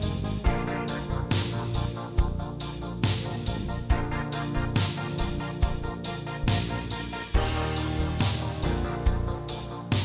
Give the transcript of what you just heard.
(no speech)